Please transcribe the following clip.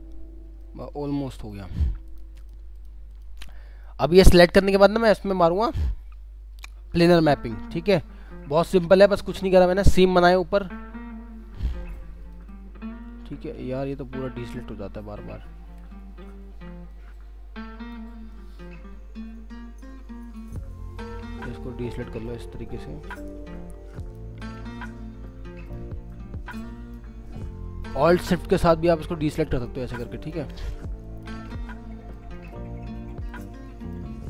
Almost हो गया। अब ये सिलेक्ट करने के बाद ना मैं इसमें मारूंगा प्लेनर मैपिंग। ठीक है, बहुत सिंपल है, बस कुछ नहीं करा मैंने, सीम बनाए ऊपर। ठीक है यार, ये तो पूरा डिसलेक्ट हो जाता है बार बार। इसको डिसलेक्ट कर लो इस तरीके से। ऑल्ट शिफ्ट के साथ भी आप इसको डिसलेक्ट कर सकते हो ऐसे करके। ठीक है,